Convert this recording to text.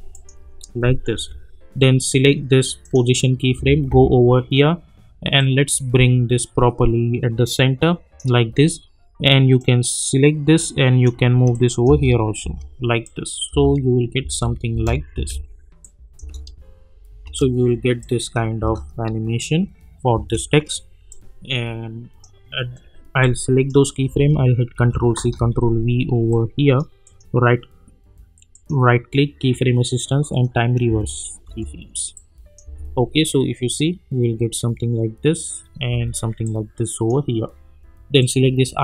like this. Then select this position keyframe, go over here and let's bring this properly at the center like this, and you can select this and you can move this over here also like this. So you will get something like this. So you will get this kind of animation for this text, and I'll select those keyframe. I'll hit Ctrl+C, Ctrl+V over here, right click, keyframe assistance and time reverse keyframes. Okay, so if you see, we will get something like this and something like this over here. Then select this